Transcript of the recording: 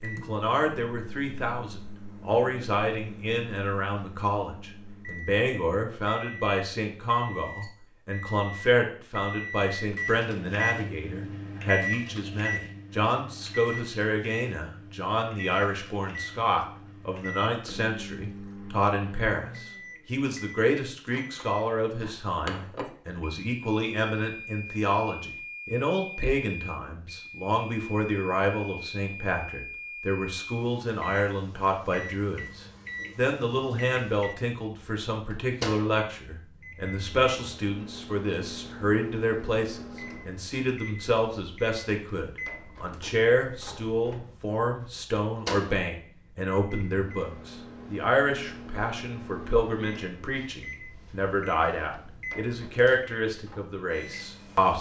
In Clonard there were 3,000, all residing in and around the college. In Bangor, founded by St. Comgall, and Clonfert, founded by St. Brendan the Navigator, had each as many. John Scotus Erigena, John the Irish-born Scot, of the 9th century, taught in Paris. He was the greatest Greek scholar of his time, and was equally eminent in theology. In old pagan times, long before the arrival of St. Patrick, there were schools in Ireland taught by Druids. Then the little handbell tinkled for some particular lecture, and the special students for this hurried to their places, and seated themselves as best they could, on chair, stool, form, stone, or bank, and opened their books. The Irish passion for pilgrimage and preaching never died out. It is a characteristic of the race.